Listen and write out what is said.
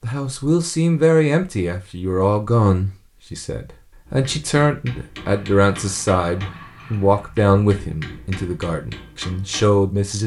"The house will seem very empty after you are all gone," she said. And she turned at Durrance's side and walked down with him into the garden. She showed Mrs.